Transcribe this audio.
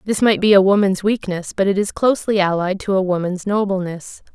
This might be a woman's weakness, but it is closely allied to a woman's nobleness.